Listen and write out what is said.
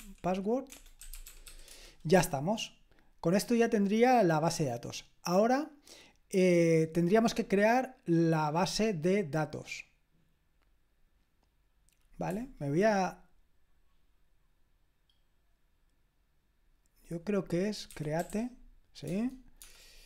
password. Ya estamos. Con esto ya tendría la base de datos. Ahora tendríamos que crear la base de datos. ¿Vale? Yo creo que es create, ¿sí?